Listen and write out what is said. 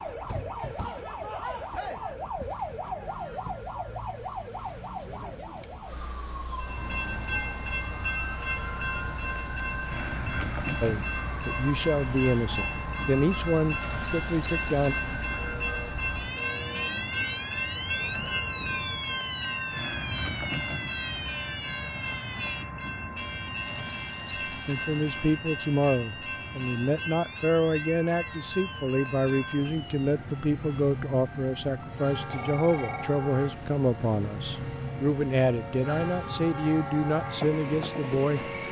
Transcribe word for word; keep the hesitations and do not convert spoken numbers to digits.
That you shall be innocent. Then each one quickly took down. And from his people tomorrow. And we let not Pharaoh again act deceitfully by refusing to let the people go to offer a sacrifice to Jehovah. Trouble has come upon us. Reuben added, Did I not say to you, do not sin against the boy?